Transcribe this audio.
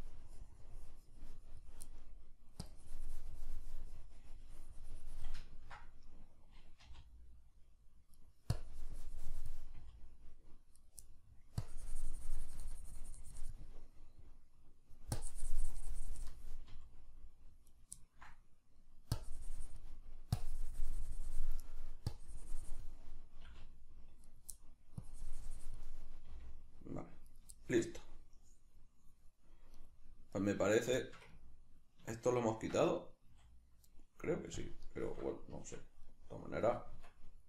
Listo. Pues me parece... ¿Esto lo hemos quitado? Creo que sí, pero bueno, no sé. De todas maneras...